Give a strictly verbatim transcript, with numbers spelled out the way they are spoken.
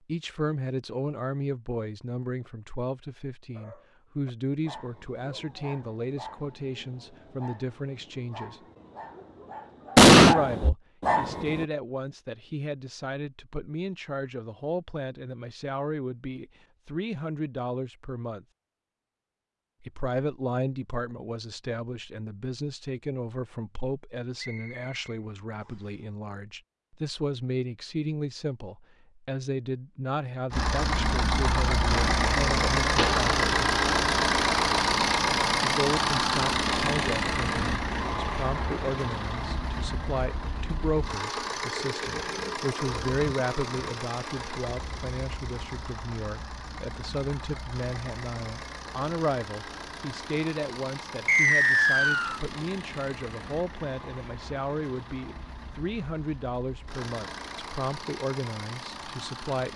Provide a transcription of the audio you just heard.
Each firm had its own army of boys numbering from twelve to fifteen, whose duties were to ascertain the latest quotations from the different exchanges. On arrival, he stated at once that he had decided to put me in charge of the whole plant and that my salary would be three hundred dollars per month. A private line department was established and the business taken over from Pope, Edison, and Ashley was rapidly enlarged. This was made exceedingly simple, as they did not have the extras they had The Gold and Stock Telegraph Company was promptly organized to supply to brokers the system, which was very rapidly adopted throughout the financial district of New York at the southern tip of Manhattan Island. On arrival, he stated at once that he had decided to put me in charge of the whole plant and that my salary would be three hundred dollars per month. It was promptly organized to supply